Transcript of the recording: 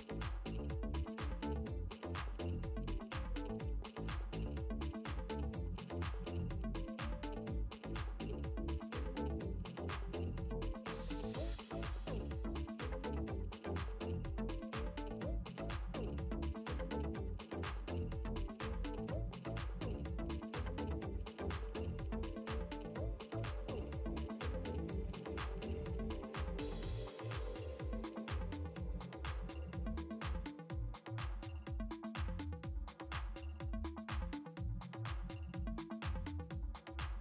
(no speech)